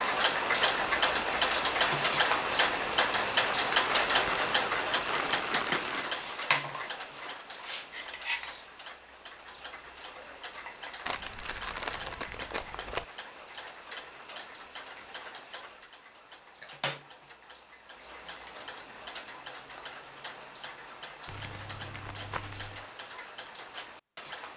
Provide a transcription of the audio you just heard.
(no speech)